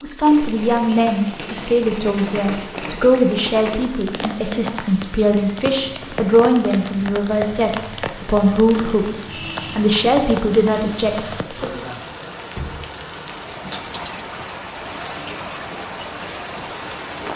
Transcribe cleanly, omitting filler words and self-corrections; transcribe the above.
It was fun for the young men to stay the story here, to go with the Shell people and assist in spearing fish or drawing them from the river's depths upon rude hooks. And the Shell people did not object.